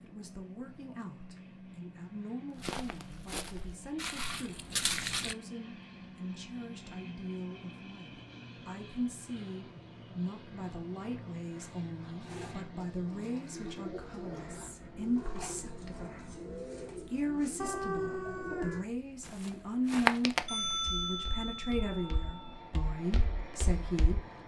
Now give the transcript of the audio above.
It was the working out in abnormal form by the essential truth of the chosen and cherished ideal of life. I can see not by the light rays only, but by the rays which are colorless, imperceptible, irresistible, the rays of the unknown quantity which penetrate everywhere. Boy, said he,